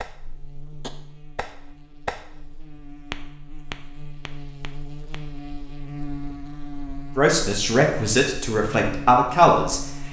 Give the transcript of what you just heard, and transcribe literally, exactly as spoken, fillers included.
Brightness requisite to reflect other colors